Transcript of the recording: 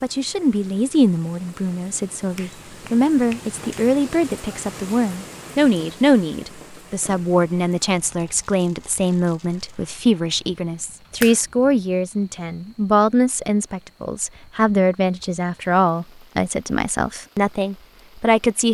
But you shouldn't be lazy in the morning, Bruno, said Sylvie. Remember, it's the early bird that picks up the worm. No need, the sub-warden and the Chancellor exclaimed at the same moment with feverish eagerness. 70 years and 10, baldness and spectacles have their advantages after all, I said to myself. Nothing, but I could see